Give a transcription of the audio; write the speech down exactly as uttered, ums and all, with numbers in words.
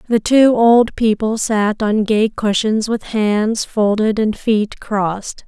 The two old people sat on gay cushions with hands folded and feet crossed.